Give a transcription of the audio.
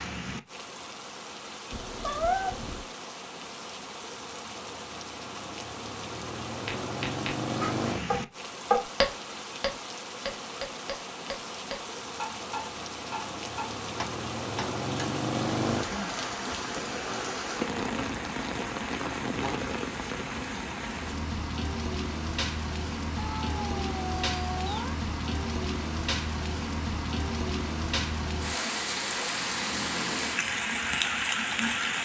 (no speech)